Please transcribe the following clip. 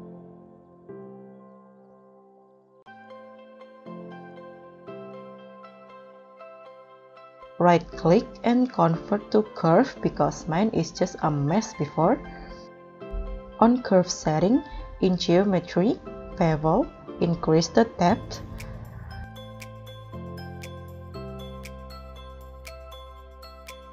Right click and convert to curve because mine is just a mess before. On curve setting, in geometry, bevel, increase the depth.